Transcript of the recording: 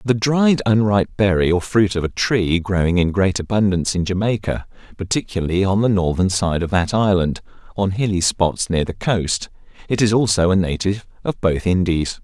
The dried unripe berry or fruit of a tree growing in great abundance in Jamaica, particularly on the northern side of that island, on hilly spots near the coast. It is also a native of both Indies.